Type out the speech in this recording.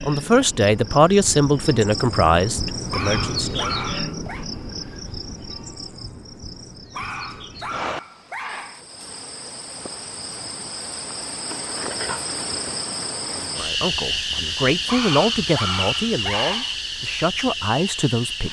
On the first day, the party assembled for dinner comprised the merchant's daughter, my uncle, ungrateful and altogether naughty and wrong, to shut your eyes to those pigs.